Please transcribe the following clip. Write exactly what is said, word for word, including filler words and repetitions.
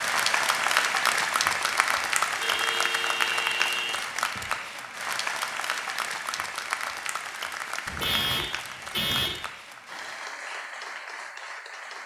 (no speech)